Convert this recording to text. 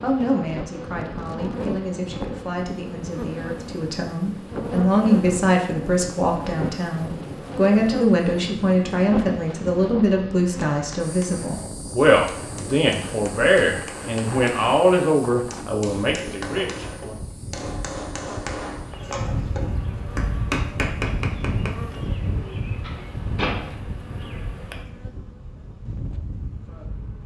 Oh no, Mandy, cried Polly, feeling as if she could fly to the ends of the earth to atone, and longing beside for the brisk walk downtown. Going up to the window, she pointed triumphantly to the little bit of blue sky still visible. Well, then, forbear, and when all is over, I will make thee rich.